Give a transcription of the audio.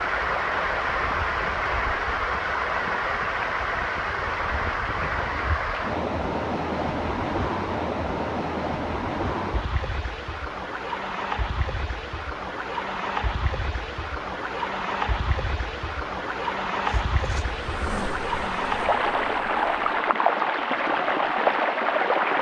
(no speech)